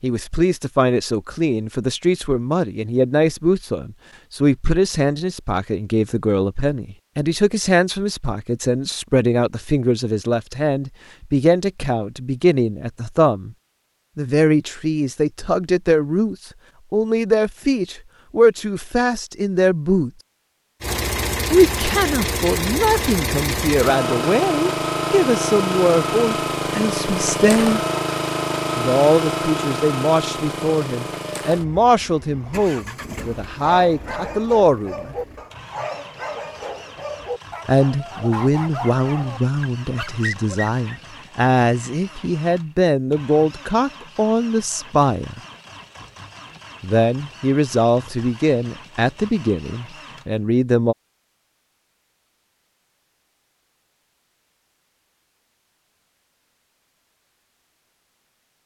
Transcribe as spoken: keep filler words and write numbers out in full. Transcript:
He was pleased to find it so clean, for the streets were muddy and he had nice boots on. So he put his hand in his pocket and gave the girl a penny. And he took his hands from his pockets and, spreading out the fingers of his left hand, began to count, beginning at the thumb. The very trees they tugged at their roots, only their feet were too fast in their boots. We cannot for nothing come here and away. Give us some work, or else we stay. And all the creatures they marched before him, and marshalled him home with a high cockalorum. And the wind wound round at his desire, as if he had been the gold cock on the spire. Then he resolved to begin at the beginning, and read them all.